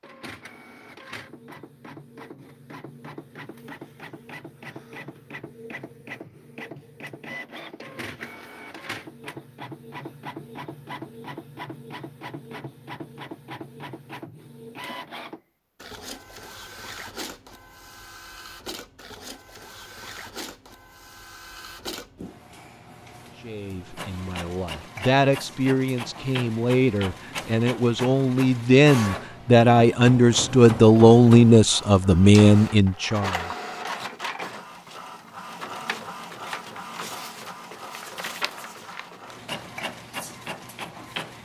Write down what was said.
In my life. That experience came later, and it was only then that I understood the loneliness of the man in charge.